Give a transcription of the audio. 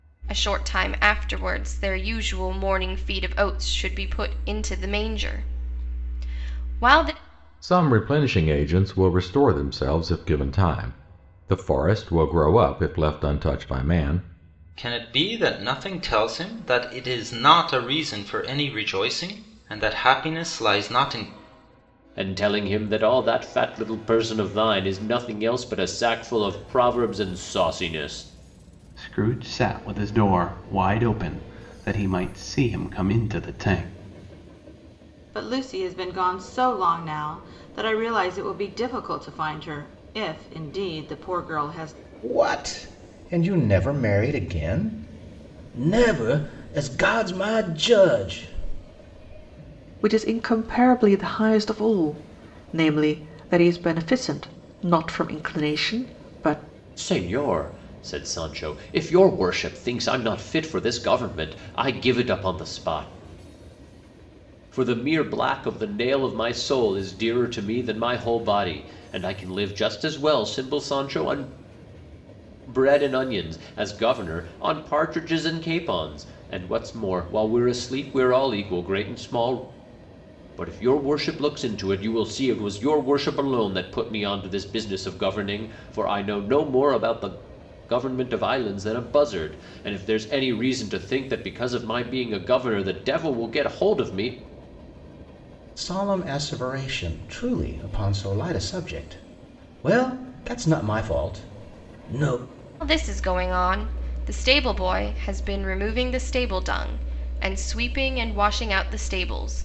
A short time afterwards their usual morning feed of oats should be put into the manger. Some replenishing agents will restore themselves if given time. The forest will grow up if left untouched by man. Can it be that nothing tells him that it is not a reason for any rejoicing, and that happiness lies not in... And telling him that all that fat little person of thine is nothing else but a sackful of proverbs and sauciness. Scrooge sat with his door wide open, that he might see him come into the tank. But Lucy has been gone so long now that I realize it will be difficult to find her, if, indeed, the poor girl has... What? And you never married again? Never, as God's my judge. Which is incomparably the highest of all, namely, that he is beneficent, not from inclination, but... Señor, said Sancho, if your worship thinks I'm not fit for this government, I give it up on the spot. For the mere black of the nail of my soul is dearer to me than my whole body, and I can live just as well, simple Sancho, on bread and onions, as governor, on partridges and capons, and what's more, while we're asleep we're all equal, great and small. But if your worship looks into it, you will see it was your worship alone that put me onto this business of governing, for I know no more about the government of islands than a buzzard, and if there's any reason to think that because of my being a governor the devil will get hold of me... Solemn asseveration, truly, upon so light a subject. Well, that's not my fault. No. While this is going on, the stable boy has been removing the stable dung, and sweeping and washing out the stables.